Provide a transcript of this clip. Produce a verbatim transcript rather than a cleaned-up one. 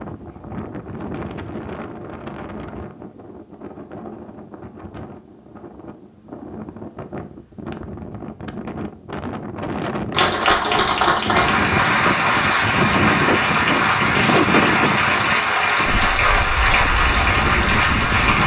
(no speech)